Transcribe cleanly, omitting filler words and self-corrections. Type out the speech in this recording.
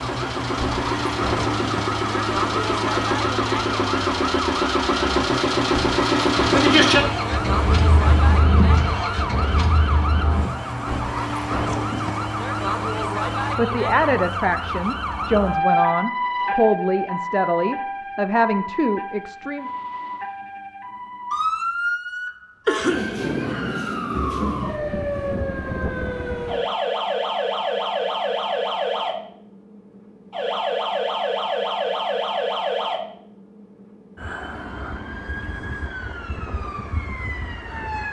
With the added attraction, Jones went on, coldly and steadily, of having two extreme...